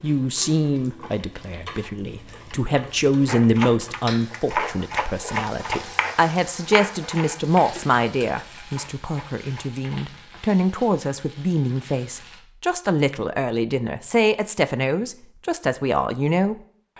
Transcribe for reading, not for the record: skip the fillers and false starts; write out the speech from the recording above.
You seem, I declare bitterly, to have chosen the most unfortunate personality. I have suggested to Mr. Moss, my dear, Mr. Parker intervened, turning towards us with beaming face. Just a little early dinner, say at Stefano's, just as we are, you know.